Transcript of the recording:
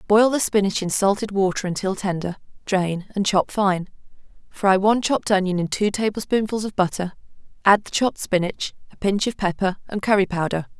Boil the spinach in salted water until tender, drain and chop fine. Fry 1 chopped onion in 2 tablespoonfuls of butter. Add the chopped spinach, a pinch of pepper and curry powder.